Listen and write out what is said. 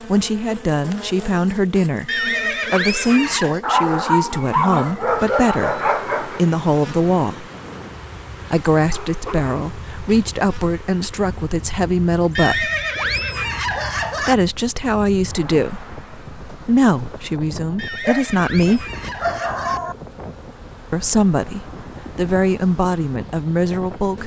When she had done, she found her dinner, of the same sort she was used to at home, but better, in the hole of the wall. I grasped its barrel, reached upward, and struck with its heavy metal butt. "That is just how I used to do." "No," she resumed, "it is not me." Somebody, the very embodiment of miserable